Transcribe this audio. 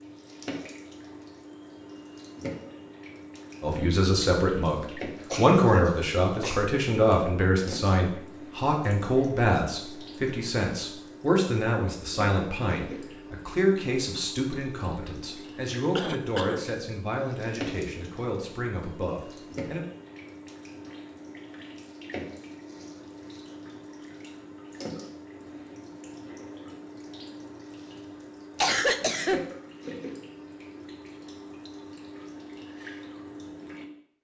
I'll use as a separate mug. One corner of the shop is partitioned off and bears the sign, Hot and Cold Baths, 50 cents. Worse than that was the Silent Pine, a clear case of stupid incompetence. As you open the door, it sets in violent agitation a coiled spring up above.